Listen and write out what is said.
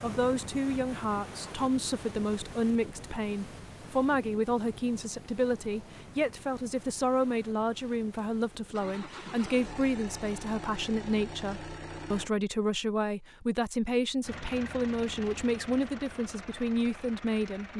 Of those two young hearts, Tom suffered the most unmixed pain, for Maggie, with all her keen susceptibility, yet felt as if the sorrow made larger room for her love to flow in, and gave breathing space to her passionate nature. Most ready to rush away, with that impatience of painful emotion which makes one of the differences between youth and maiden.